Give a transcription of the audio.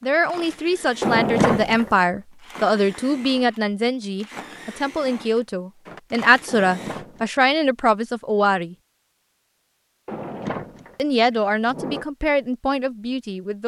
There are only 3 such lanterns in the empire, the other 2 being at Nanzenji, a temple in Kyoto, and Atsura, a shrine in the province of Owari. In Yedo are not to be compared in point of beauty with